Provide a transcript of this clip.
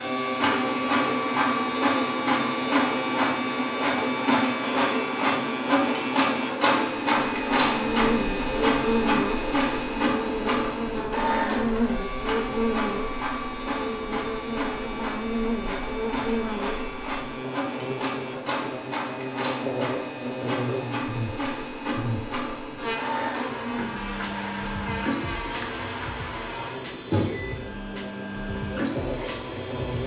(no speech)